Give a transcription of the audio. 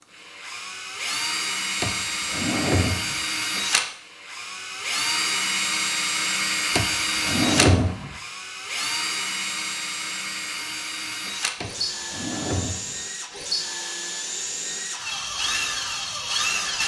(no speech)